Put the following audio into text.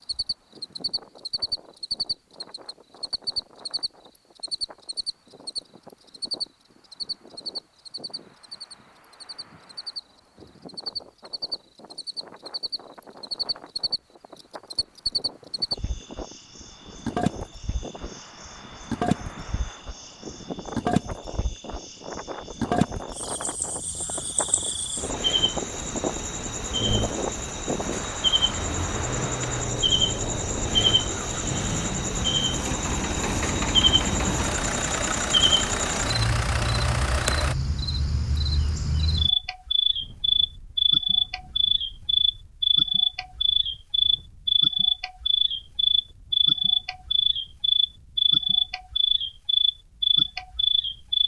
(no speech)